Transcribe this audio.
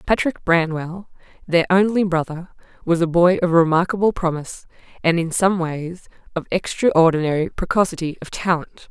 Patrick Branwell, their only brother, was a boy of remarkable promise and in some ways of extraordinary precocity of talent.